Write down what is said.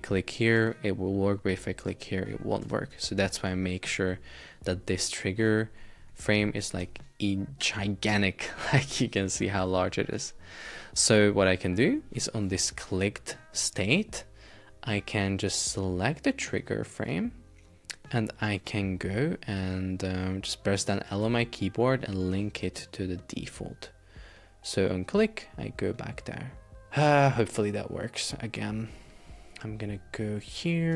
click here, it will work, but if I click here, it won't work. So that's why I make sure that this trigger frame is like gigantic, like you can see how large it is. So what I can do is on this clicked state, I can just select the trigger frame, and I can go and just press down L on my keyboard and link it to the default. So on click, I go back there. Hopefully that works again. I'm gonna go here.